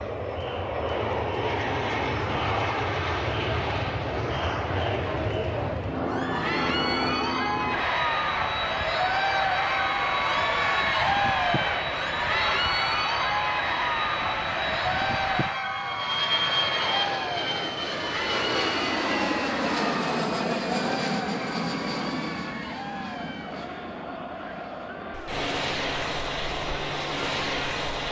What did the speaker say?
(no speech)